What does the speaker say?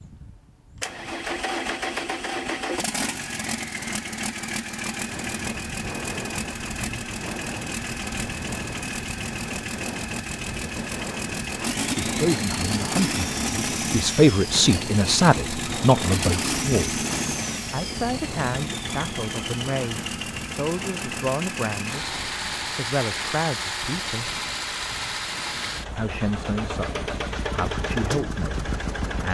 Drove him home in a hunting, his favourite seat in a saddle, not on a boat's wall. Outside the town, chapels have been raised, soldiers were drawn around it, as well as crowds of people. How Shenstone suffered, how could she help me?